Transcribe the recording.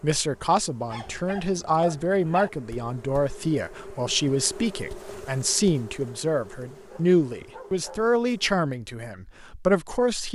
Mr. Casaubon turned his eyes very markedly on Dorothea while she was speaking, and seemed to observe her newly. It was thoroughly charming to him, but of course he